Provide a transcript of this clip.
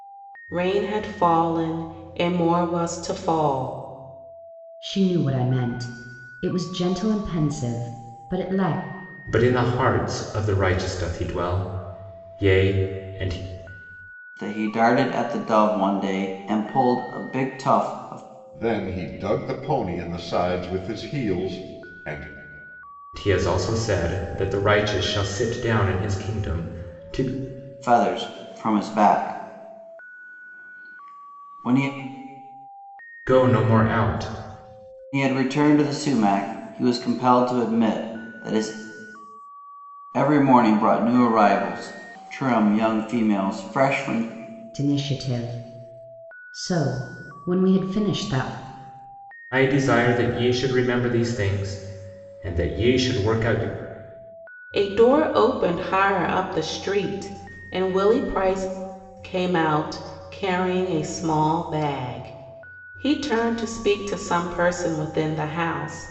Rain had fallen, and more was to fall. She knew what I meant. It was gentle and pensive, but it lacked. But in the hearts of the righteous doth he dwell. Yea, and that he darted at the dove one day and pulled a big tuft of. Then he dug the pony in the sides with his heels, and he has also said that the righteous shall sit down in his kingdom to feathers from his back. When he go no more out. He had returned to the sumac. He was compelled to admit that his every morning brought new arrivals, trim young females, fresh from initiative. So, when we had finished that, I desire that ye should remember these things, and that ye should work out. A door opened higher up the street, and Willie Price came out carrying a small bag. He turned to speak to some person within the house.